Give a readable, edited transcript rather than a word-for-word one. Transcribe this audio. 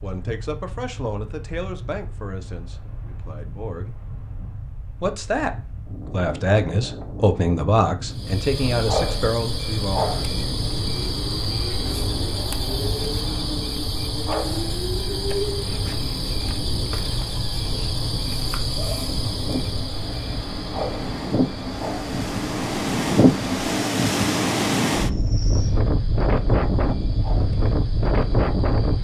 One takes up a fresh loan at the Taylor's Bank, for instance, replied Borg. What's that? Laughed Agnes, opening the box and taking out a 6-barreled revolver.